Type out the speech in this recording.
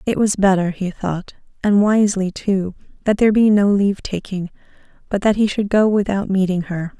It was better, he thought, and wisely too, that there be no leave-taking, but that he should go without meeting her,